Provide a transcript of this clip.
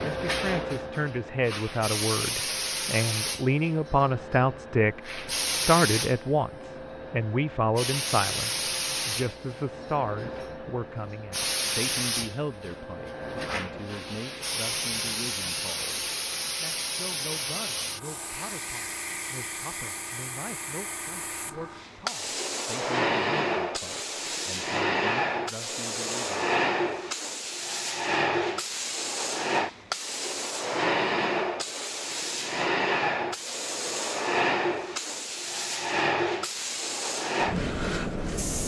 Mr. Francis turned his head without a word, and, leaning upon a stout stick, started at once, and we followed in silence, just as the stars were coming out. Satan beheld their plight, and to his mates thus in derision called, "That's still no gun, no powder pot, no copper, no knife, no knife, or tall." Satan beheld their plight, and to his mates thus in derision called.